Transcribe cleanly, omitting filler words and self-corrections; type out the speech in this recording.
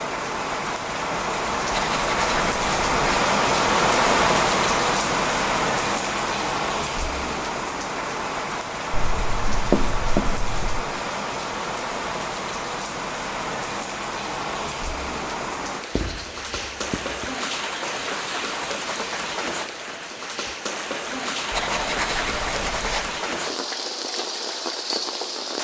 (no speech)